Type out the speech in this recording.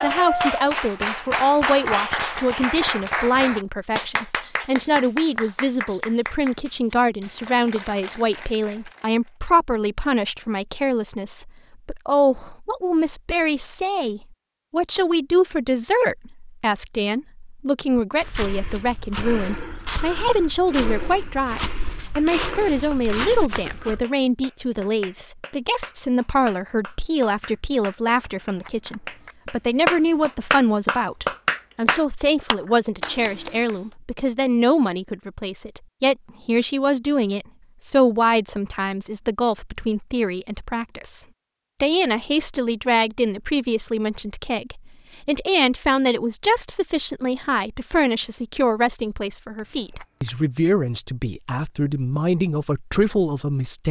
The house and outbuildings were all whitewashed to a condition of blinding perfection, and not a weed was visible in the prim kitchen garden surrounded by its white paling. I am properly punished for my carelessness, but oh, what will Miss Barry say? "What shall we do for dessert?" asked Dan, looking regretfully at the wreck and ruin. "My head and shoulders are quite dry, and my skirt is only a little damp where the rain beat through the laths." The guests in the parlor heard peal after peal of laughter from the kitchen, but they never knew what the fun was about. I'm so thankful it wasn't a cherished heirloom, because then no money could replace it. Yet here she was doing it. So wide sometimes is the gulf between theory and practice. Diana hastily dragged in the previously mentioned keg, and Anne found that it was just sufficiently high to furnish a secure resting place for her feet. "His reverence to be after the minding of a trifle of a mistake,"